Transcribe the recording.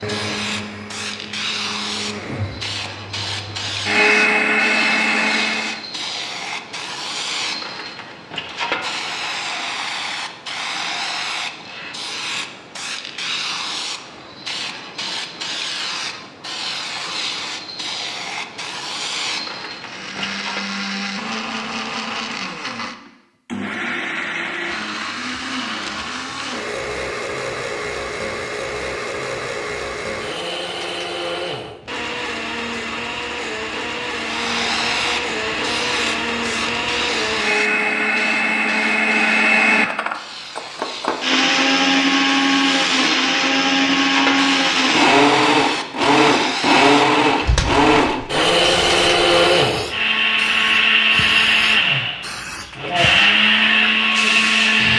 (no speech)